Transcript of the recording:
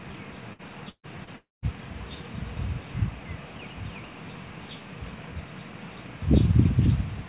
(no speech)